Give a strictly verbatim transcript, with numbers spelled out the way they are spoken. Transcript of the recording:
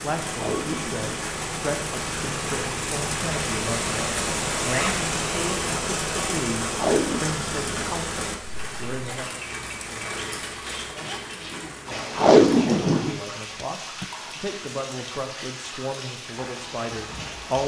Flashlight, you said, press up to the full canopy above me. And take the tree, brings the comfort. We're in the next. eleven o'clock. Take the bundle of brushwood swarming with the little spiders. All